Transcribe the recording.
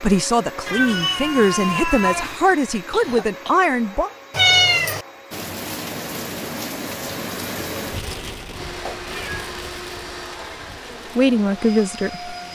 but he saw the clinging fingers and hit them as hard as he could with an iron bar. Waiting like a visitor.